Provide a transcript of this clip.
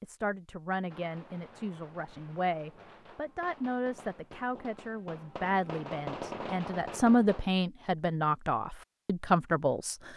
It started to run again in its usual rushing way, but Dot noticed that the cowcatcher was badly bent and that some of the paint had been knocked off. Comfortables.